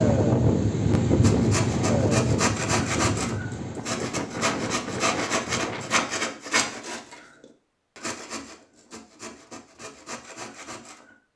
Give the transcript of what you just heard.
(no speech)